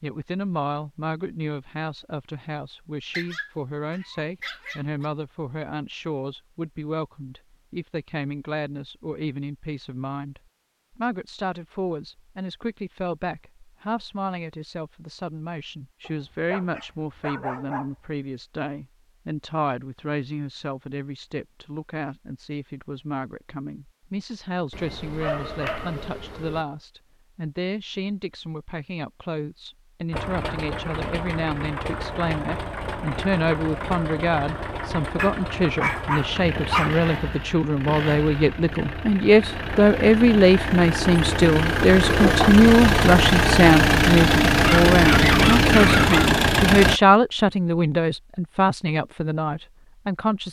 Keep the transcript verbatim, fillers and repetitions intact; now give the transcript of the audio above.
Yet within a mile Margaret knew of house after house where she, for her own sake, and her mother for her Aunt Shaw's, would be welcomed, if they came in gladness or even in peace of mind. Margaret started forwards, and as quickly fell back, half smiling at herself for the sudden motion. She was very much more feeble than on the previous day, and tired with raising herself at every step to look out and see if it was Margaret coming. Missus Hale's dressing room was left untouched to the last, and there she and Dixon were packing up clothes, and interrupting each other every now and then to exclaim at, and turn over with fond regard, some forgotten treasure in the shape of some relic of the children while they were yet little. And yet, though every leaf may seem still, there is a continual rushing sound of movement all round. Not close at hand, she heard Charlotte shutting the windows and fastening up for the night, unconscious